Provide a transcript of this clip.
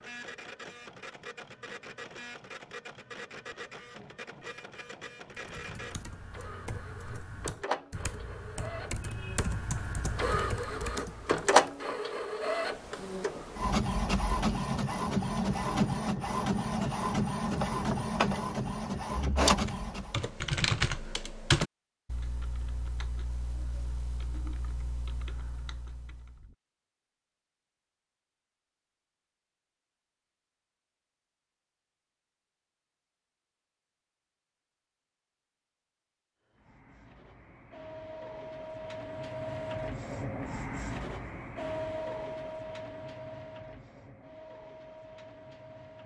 (no speech)